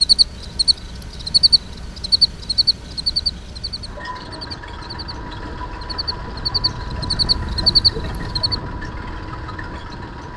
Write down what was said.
(no speech)